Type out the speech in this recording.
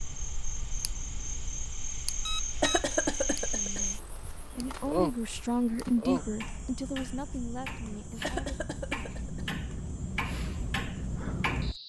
And it only grew stronger and deeper until there was nothing left in me.